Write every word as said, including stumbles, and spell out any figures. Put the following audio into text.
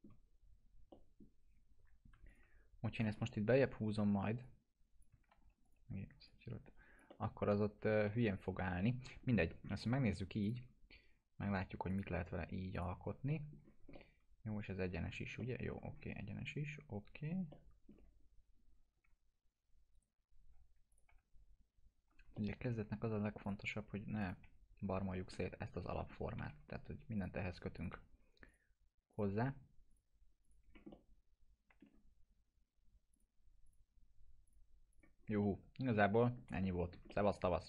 Úgyhogy én ezt most itt bejebb húzom majd. Akkor az ott uh, hülyén fog állni. Mindegy, ezt megnézzük így. Meglátjuk, hogy mit lehet vele így alkotni. Jó, és ez egyenes is, ugye? Jó, oké, okay, egyenes is, oké. Okay. Ugye kezdetnek az a legfontosabb, hogy ne barmoljuk szét ezt az alapformát. Tehát, hogy mindent ehhez kötünk hozzá. Jó, igazából ennyi volt. Szevasz tavasz!